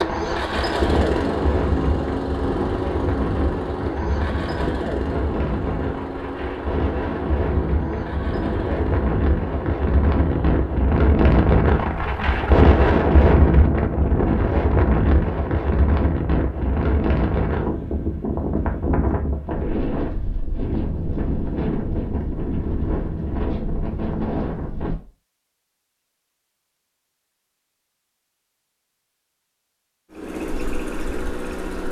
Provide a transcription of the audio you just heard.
(no speech)